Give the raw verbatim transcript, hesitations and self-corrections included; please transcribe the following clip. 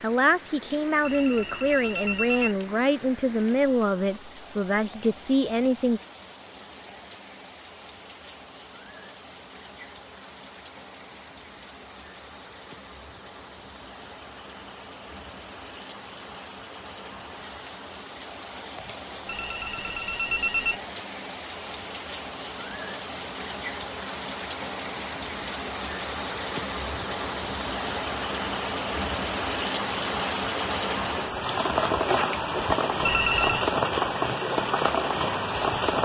At last he came out into a clearing and ran right into the middle of it so that he could see anything.